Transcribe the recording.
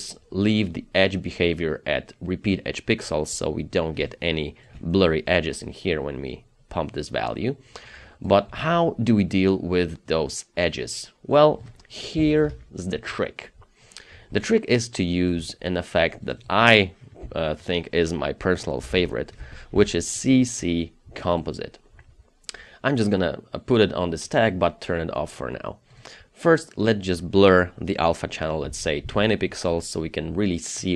let's leave the edge behavior at repeat edge pixels so we don't get any blurry edges in here when we pump this value. But how do we deal with those edges? Well, here's the trick. The trick is to use an effect that I think is my personal favorite, which is CC Composite. I'm just gonna put it on this tag but turn it off for now. First, let's just blur the alpha channel, let's say 20 pixels, so we can really see